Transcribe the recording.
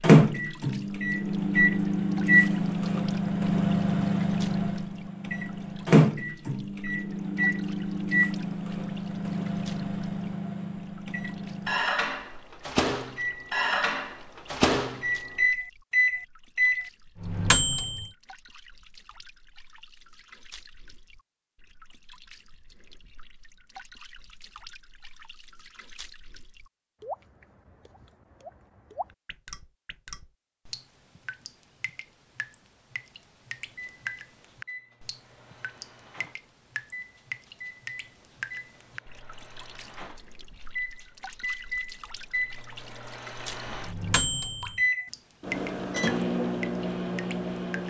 (no speech)